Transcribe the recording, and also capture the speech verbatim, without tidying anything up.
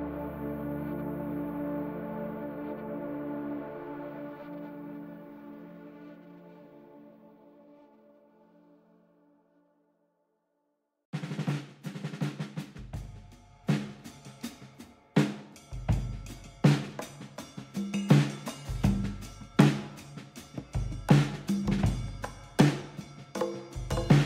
(no speech)